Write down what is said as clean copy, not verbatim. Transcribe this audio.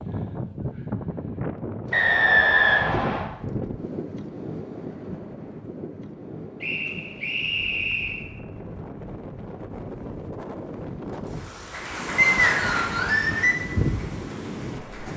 (no speech)